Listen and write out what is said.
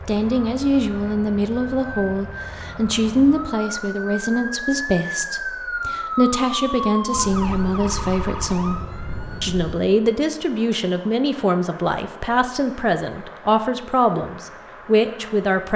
Standing as usual in the middle of the hall and choosing the place where the resonance was best, Natasha began to sing her mother's favourite song. Unfortunately, the distribution of many forms of life, past and present, offers problems, which, with our